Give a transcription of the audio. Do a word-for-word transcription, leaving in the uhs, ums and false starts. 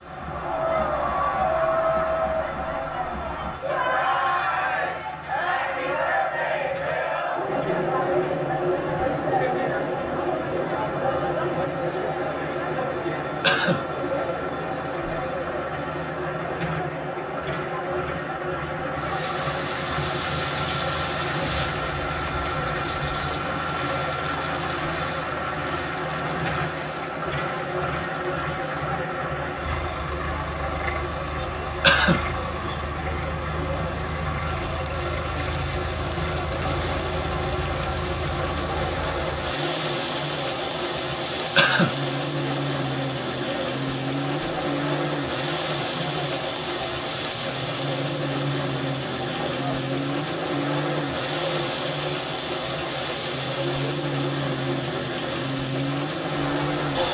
(no speech)